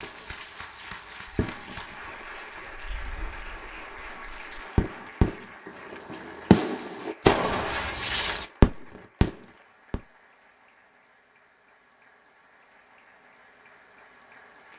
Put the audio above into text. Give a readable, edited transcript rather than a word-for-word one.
(no speech)